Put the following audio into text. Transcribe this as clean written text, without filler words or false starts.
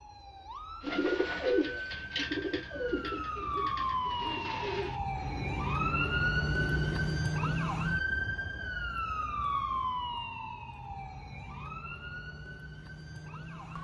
(no speech)